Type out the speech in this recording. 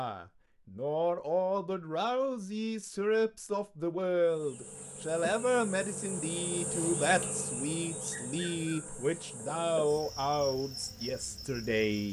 Nor all the drowsy syrups of the world shall ever medicine thee to that sweet sleep which thou ought'st yesterday.